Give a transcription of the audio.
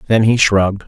Then he shrugged.